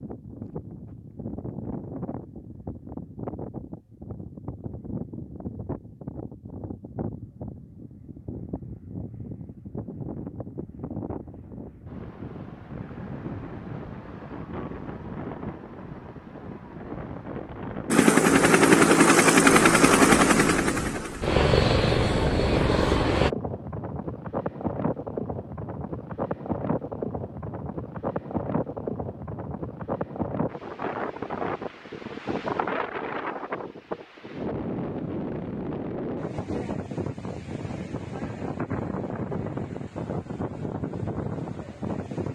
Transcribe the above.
(no speech)